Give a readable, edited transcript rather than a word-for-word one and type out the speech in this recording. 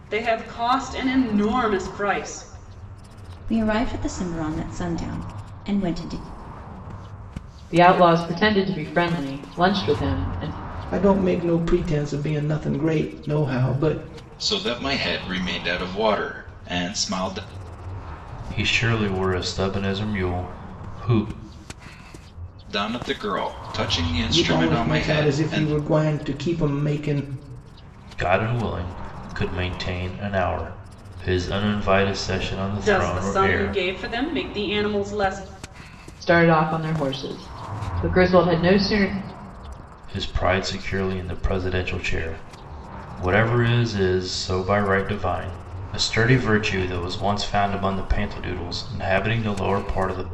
They have cost an enormous price. We arrived at the Cimarron at sundown, and went into... The outlaws pretended to be friendly, lunched with him, and... I don't make no pretense of being nothing great, nohow, but... So that my head remained out of water, and smiled... He surely were as stubborn as a mule. Who? Down at the girl, touching the instrument on my head, as if you were going to keep 'em making... God and willing, could maintain an hour. His uninvited session on the throne or air. Does the sum you gave for them make the animals less... Started off on their horses, but Griswold had no sooner... His pride securely in the presidential chair. Whatever is so by right divine. A sturdy virtue that was once found among the panther doodles inhabiting the lower part of the